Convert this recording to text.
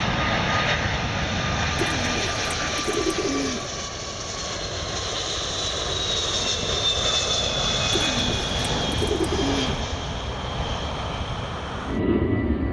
(no speech)